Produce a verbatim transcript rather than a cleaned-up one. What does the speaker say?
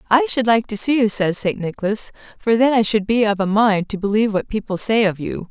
I should like to see you, says Saint Nicholas, for then I should be of a mind to believe what people say of you.